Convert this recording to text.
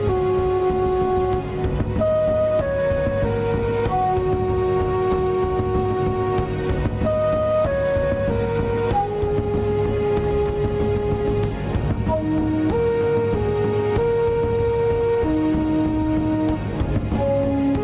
(no speech)